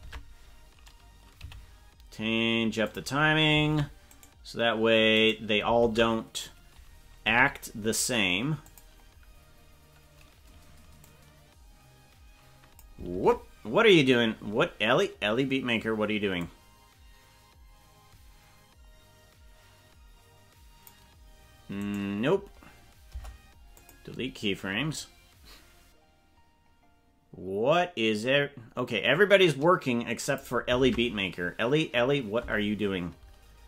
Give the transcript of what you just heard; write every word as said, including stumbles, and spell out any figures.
Change up the timing so that way they all don't act the same. Whoop! What are you doing? What, Ellie? Ellie Beatmaker, what are you doing? Mm, nope. Delete keyframes. What is it? Okay, everybody's working except for Ellie Beatmaker. Ellie, Ellie, what are you doing?